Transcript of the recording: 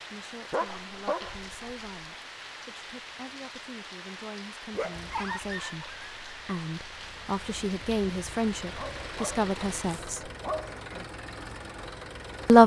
In a short time, her love became so violent that she took every opportunity of enjoying his company and conversation, and, after she had gained his friendship, discovered her sex.